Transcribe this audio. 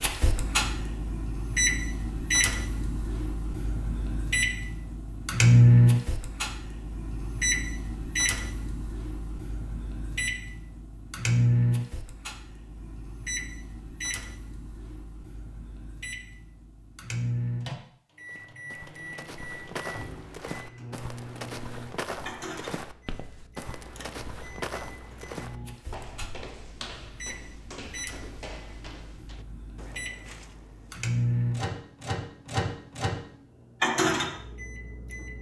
(no speech)